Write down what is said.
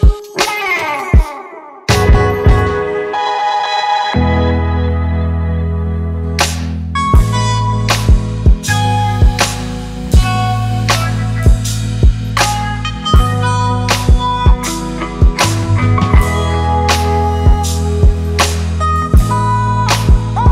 (no speech)